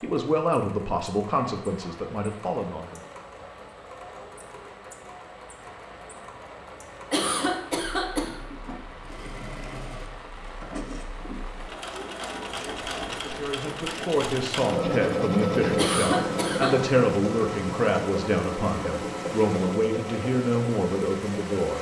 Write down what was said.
He was well out of the possible consequences that might have fallen on him. Forth his soft head from the official shelf, and the terrible lurking crab was down upon him. Romer waited to hear no more, but opened the door.